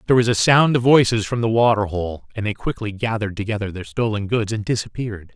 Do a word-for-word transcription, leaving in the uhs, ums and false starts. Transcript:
There was a sound of voices from the waterhole, and they quickly gathered together their stolen goods and disappeared.